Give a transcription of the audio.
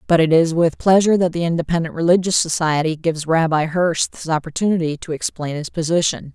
But it is with pleasure that the Independent Religious Society gives Rabbi Hirsch this opportunity to explain his position.